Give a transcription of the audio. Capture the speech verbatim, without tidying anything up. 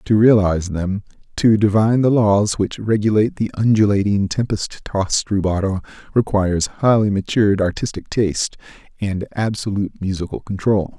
to realize them, to divine the laws which regulate the undulating, tempest-tossed rubato requires highly matured artistic taste and absolute musical control.